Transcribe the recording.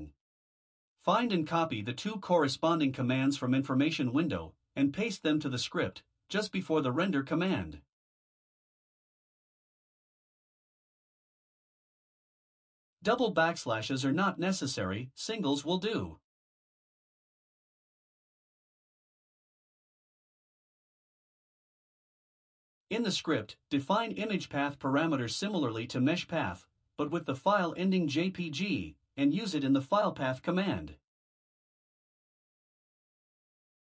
Find and copy the 2 corresponding commands from information window and paste them to the script just before the render command. Double backslashes are not necessary, singles will do. In the script, define image path parameters similarly to mesh path, but with the file ending JPG, and use it in the file path command.